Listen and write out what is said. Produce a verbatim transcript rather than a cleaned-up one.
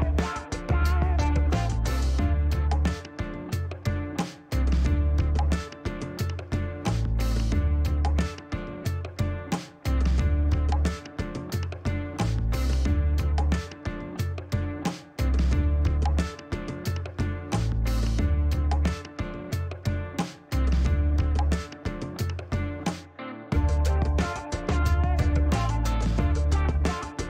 (no speech)